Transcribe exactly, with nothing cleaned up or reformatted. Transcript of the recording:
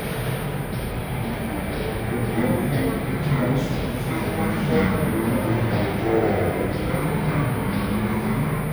(no speech)